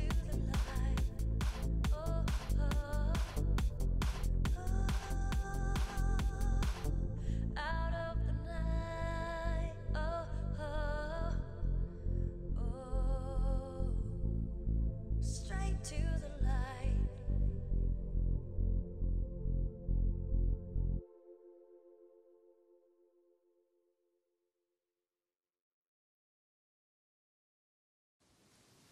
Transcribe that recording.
(no speech)